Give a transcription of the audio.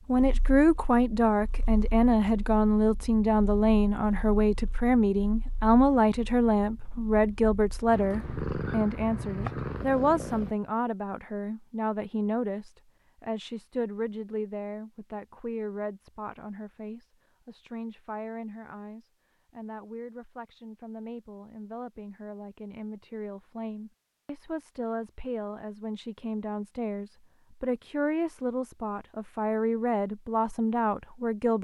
When it grew quite dark and Anna had gone lilting down the lane on her way to prayer meeting, Alma lighted her lamp, read Gilbert's letter, and answered it. There was something odd about her, now that he noticed, as she stood rigidly there with that queer red spot on her face, a strange fire in her eyes, and that weird reflection from the maple enveloping her like an immaterial flame. Her face was still as pale as when she came downstairs, but a curious little spot of fiery red blossomed out where Gilbert